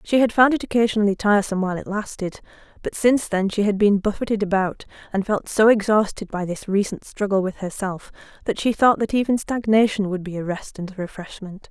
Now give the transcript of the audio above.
She had found it occasionally tiresome while it lasted, but since then she had been buffeted about and felt so exhausted by this recent struggle with herself that she thought that even stagnation would be a rest and a refreshment.